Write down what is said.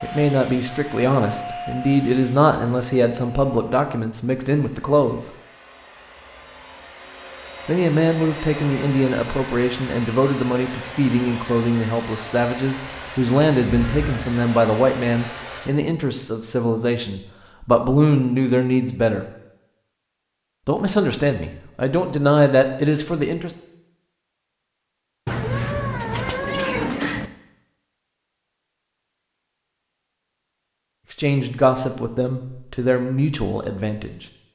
It may not be strictly honest. Indeed, it is not unless he had some public documents mixed in with the clothes. Many a man would have taken the Indian appropriation and devoted the money to feeding and clothing the helpless savages whose land had been taken from them by the white man in the interests of civilization, but Balloon knew their needs better. Don't misunderstand me. I don't deny that it is for the interest... exchanged gossip with them to their mutual advantage.